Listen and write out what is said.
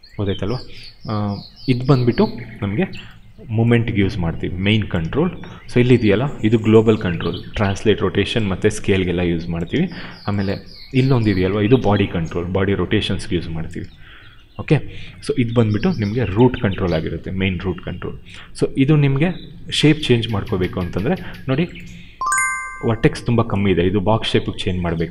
ಗೊತ್ತಾಯ್ತಲ್ವ. ಇದು ಬಂದುಬಿಟ್ಟು ನಮಗೆ ಮೂಮೆಂಟ್ಗೆ ಯೂಸ್ ಮಾಡ್ತೀವಿ, ಮೇಯ್ನ್ ಕಂಟ್ರೋಲ್. ಸೊ ಇಲ್ಲಿದೆಯಲ್ಲ ಇದು ಗ್ಲೋಬಲ್ ಕಂಟ್ರೋಲ್, ಟ್ರಾನ್ಸ್ಲೇಟ್, ರೊಟೇಷನ್ ಮತ್ತು ಸ್ಕೇಲ್ಗೆಲ್ಲ ಯೂಸ್ ಮಾಡ್ತೀವಿ. ಆಮೇಲೆ ಇಲ್ಲೊಂದಿದೆಯಲ್ವ ಇದು ಬಾಡಿ ಕಂಟ್ರೋಲ್, ಬಾಡಿ ರೊಟೇಷನ್ಸ್ಗೆ ಯೂಸ್ ಮಾಡ್ತೀವಿ. ಓಕೆ, ಸೊ ಇದು ಬಂದುಬಿಟ್ಟು ನಿಮಗೆ ರೂಟ್ ಕಂಟ್ರೋಲ್ ಆಗಿರುತ್ತೆ, ಮೇಯ್ನ್ ರೂಟ್ ಕಂಟ್ರೋಲ್. ಸೊ ಇದು ನಿಮಗೆ ಶೇಪ್ ಚೇಂಜ್ ಮಾಡ್ಕೋಬೇಕು ಅಂತಂದರೆ ನೋಡಿ, ವರ್ಟೆಕ್ಸ್ ತುಂಬ ಕಮ್ಮಿ ಇದೆ, ಇದು ಬಾಕ್ಸ್ ಶೇಪಿಗೆ ಚೇಂಜ್ ಮಾಡಬೇಕು